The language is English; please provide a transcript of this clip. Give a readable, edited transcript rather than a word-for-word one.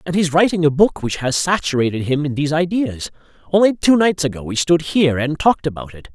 And he's writing a book which has saturated him in these ideas. Only 2 nights ago we stood here and talked about it.